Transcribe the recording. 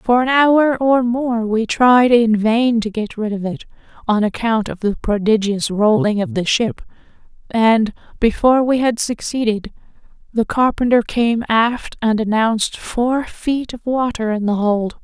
For an hour or more we tried in vain to get rid of it, on account of the prodigious rolling of the ship, and, before we had succeeded, the carpenter came aft and announced 4 feet of water in the hold.